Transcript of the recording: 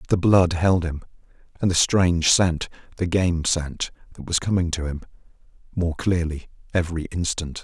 The blood held him, and the strange scent, the game scent, that was coming to him more clearly every instant.